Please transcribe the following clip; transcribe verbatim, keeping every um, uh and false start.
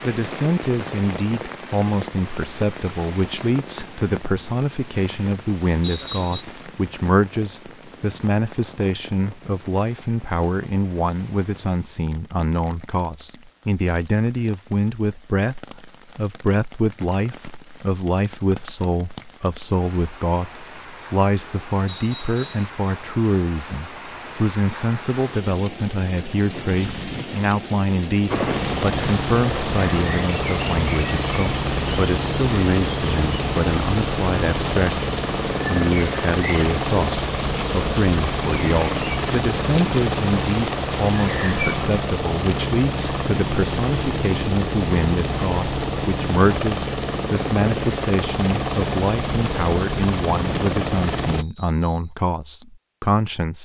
The descent is indeed almost imperceptible, which leads to the personification of the wind as God, which merges this manifestation of life and power in one with its unseen, unknown cause. In the identity of wind with breath, of breath with life, of life with soul, of soul with God, lies the far deeper and far truer reason, whose insensible development I have here traced, in outline indeed, but confirmed by the evidence of language itself. But it still remains to him but an unapplied abstraction, a mere category of thought, a frame for the altar. The descent is indeed almost imperceptible, which leads to the personification of the wind as God, which merges this manifestation of life and power in one with its unseen, unknown cause. Conscience